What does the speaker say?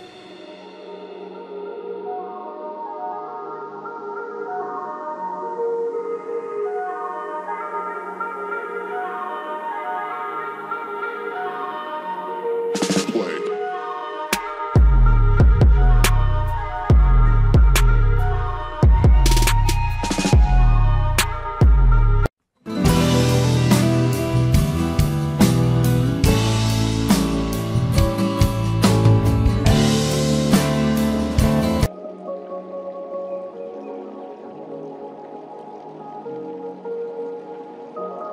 (no speech)